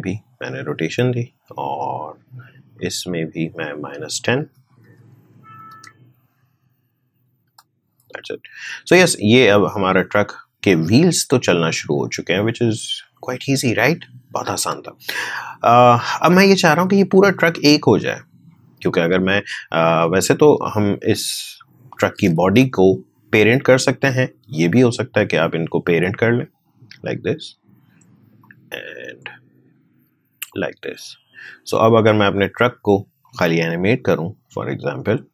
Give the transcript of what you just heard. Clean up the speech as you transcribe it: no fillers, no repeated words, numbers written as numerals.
भी मैंने रोटेशन दी और इसमें भी मैं -10। That's it. So yes, ये अब हमारा ट्रक के व्हील्स तो चलना शुरू हो चुके हैं, which is quite easy, right? बहुत आसान था। अब मैं ये चाह रहा हूँ कि ये पूरा ट्रक एक हो जाए, क्योंकि अगर मैं वैसे तो हम इस ट्रक की बॉडी को पेरेंट कर सकते हैं, ये भी हो सकता है कि आप इनको पेरेंट कर लें like this and like this. सो अब अगर मैं अपने ट्रक को खाली एनिमेट करूं, फॉर एग्जांपल